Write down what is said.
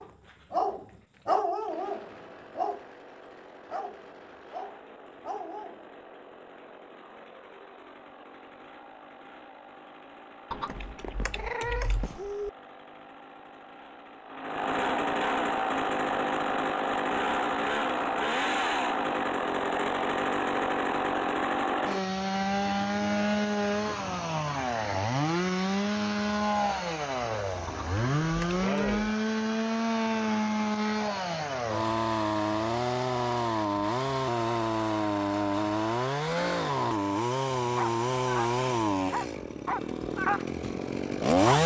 (no speech)